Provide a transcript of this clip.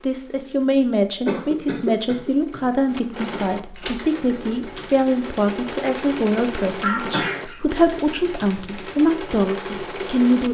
This, as you may imagine, made His Majesty look rather undignified, and dignity is very important to every royal personage. This could help Ucho's uncle, remarked Dorothy. Can you do